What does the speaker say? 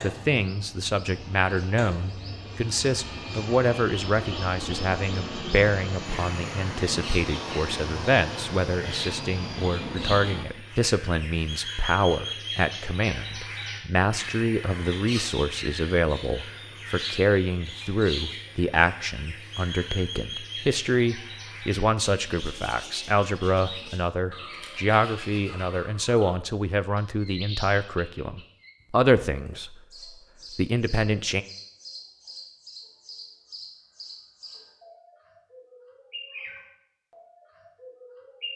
The things, the subject matter known, consist of whatever is recognized as having a bearing upon the anticipated course of events, whether assisting or retarding it. Discipline means power at command, mastery of the resources available for carrying through the action undertaken. History is one such group of facts, algebra another, geography another, and so on till we have run through the entire curriculum. Other things, the independent chain.